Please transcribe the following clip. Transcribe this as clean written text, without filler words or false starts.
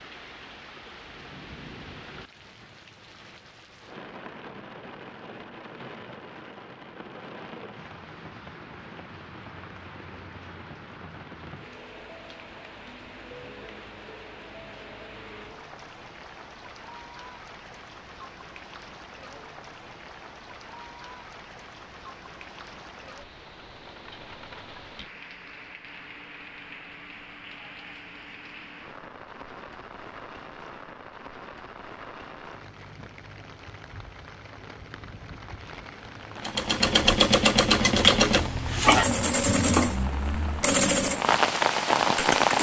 (no speech)